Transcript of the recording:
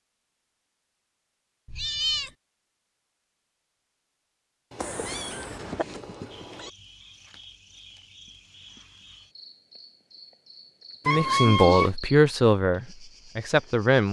Mixing bowl of pure silver, except the rim